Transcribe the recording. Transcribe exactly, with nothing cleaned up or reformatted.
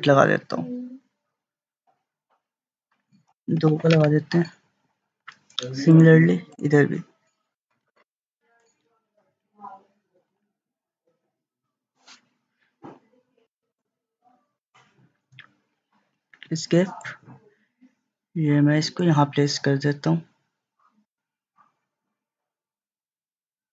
लगा देता हूँ, दो का लगा देते हैं। सिमिलरली इधर भी एस्केप, ये मैं इसको यहाँ प्लेस कर देता हूँ।